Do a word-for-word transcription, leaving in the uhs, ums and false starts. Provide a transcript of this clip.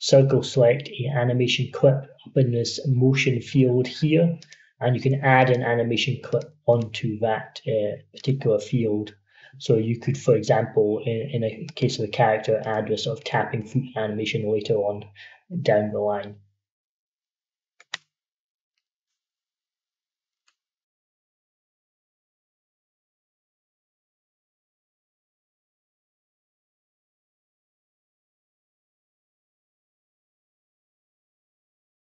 circle select an animation clip up in this motion field here, and you can add an animation clip onto that uh, particular field. So you could, for example, in, in a case of a character, add a sort of tapping foot animation later on down the line.